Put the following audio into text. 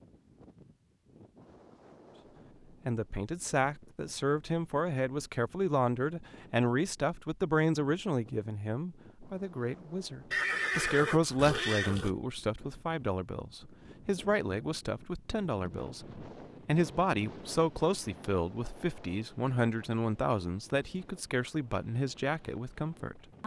And the painted sack that served him for a head was carefully laundered and restuffed with the brains originally given him by the great wizard. The Scarecrow's left leg and boot were stuffed with $5 bills. His right leg was stuffed with $10 bills. And his body so closely filled with 50s, 100s, and 1000s that he could scarcely button his jacket with comfort.